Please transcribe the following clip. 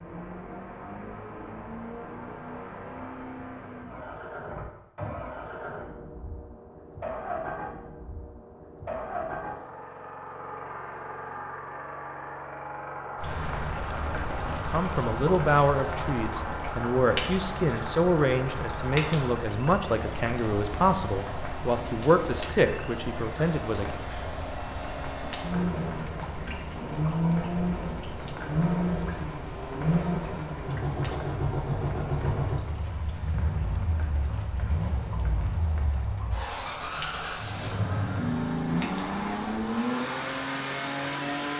Come from a little bower of trees, and wore a few skins so arranged as to make him look as much like a kangaroo as possible, whilst he worked a stick which he pretended was a